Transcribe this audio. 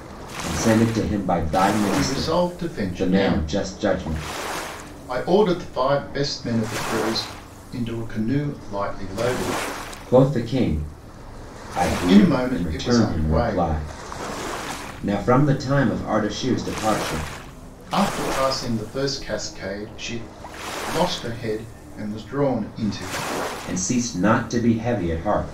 and send it to him by thy minister, resolved to venture the man of just judgment. I ordered the 5 best men of the crews into a canoe lightly loaded. Quoth the king, I agreed, in a moment and returned him reply. Now from the time of Ardashir's departure, after passing the first cascade, she lost her head and was drawn into it, and ceased not to be heavy at heart.